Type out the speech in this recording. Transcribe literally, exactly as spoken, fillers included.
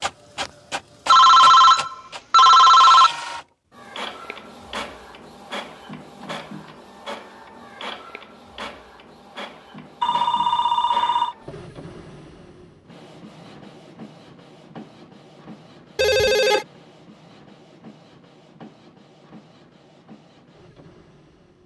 (no speech)